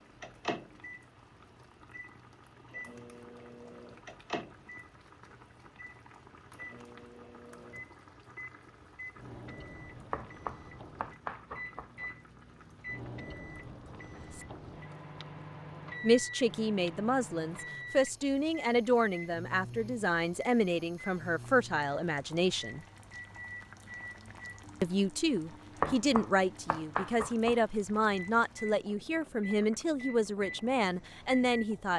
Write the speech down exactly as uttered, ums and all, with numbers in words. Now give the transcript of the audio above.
Miss Chicky made the muslins, festooning and adorning them after designs emanating from her fertile imagination. Of you too, he didn't write to you because he made up his mind not to let you hear from him until he was a rich man, and then he thought